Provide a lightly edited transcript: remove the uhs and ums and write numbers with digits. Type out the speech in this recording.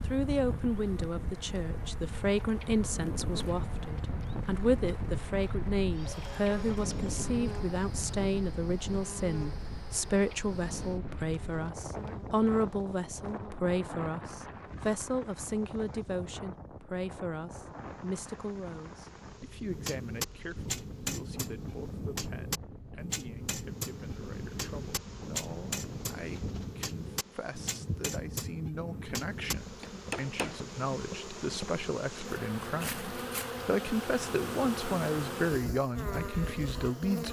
Through the open window of the church the fragrant incense was wafted, and with it the fragrant names of her who was conceived without stain of original sin. Spiritual vessel, pray for us. Honourable vessel, pray for us. Vessel of singular devotion, pray for us. Mystical rose. If you examine it carefully, you will see that both the pen and the ink have given the writer trouble. No, I confess that I see no connection. Anxious of knowledge, the special expert in crime. Though I confess that once when I was very young, I confused a Leeds